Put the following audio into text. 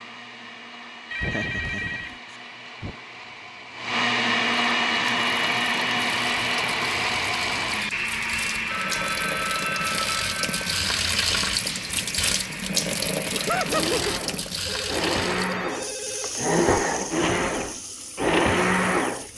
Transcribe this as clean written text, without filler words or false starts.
(no speech)